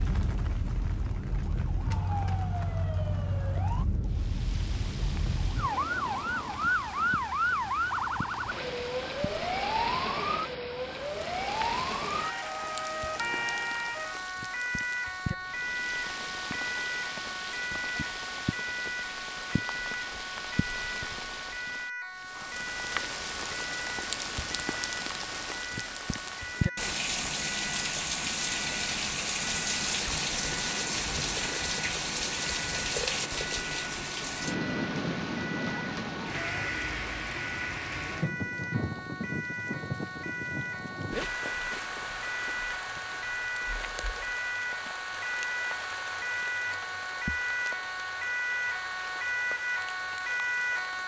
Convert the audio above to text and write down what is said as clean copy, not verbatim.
(no speech)